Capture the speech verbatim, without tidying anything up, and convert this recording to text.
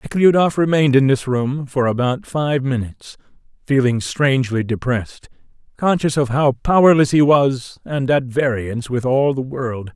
Klyudov remained in this room for about five minutes, feeling strangely depressed, conscious of how powerless he was and at variance with all the world.